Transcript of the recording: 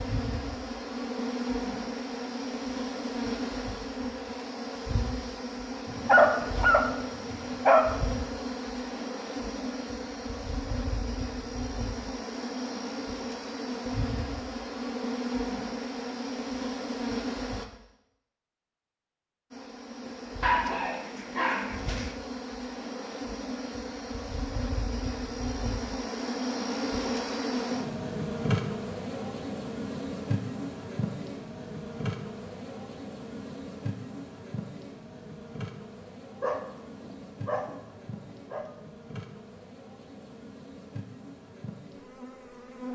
(no speech)